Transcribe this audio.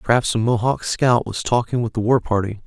Perhaps a Mohawk scout was talking with the war party.